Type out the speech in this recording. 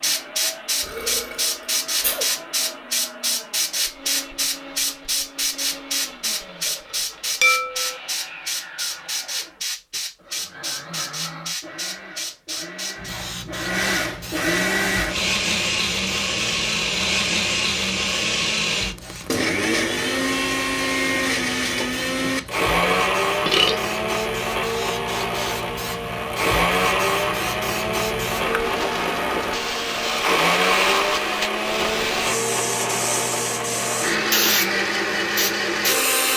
(no speech)